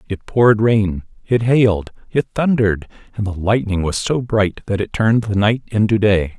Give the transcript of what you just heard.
It poured rain, it hailed, it thundered, and the lightning was so bright that it turned the night into day.